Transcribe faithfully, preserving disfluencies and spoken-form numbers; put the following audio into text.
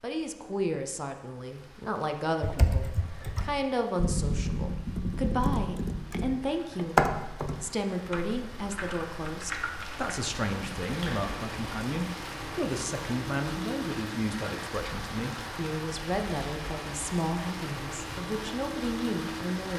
But he is queer, certainly, not like other people. Kind of unsociable. Goodbye, and thank you, stammered Bertie as the door closed. That's a strange thing, remarked my companion. You're the second man today that has used that expression to me. Here was red-lettered like a small happiness, of which nobody knew or knew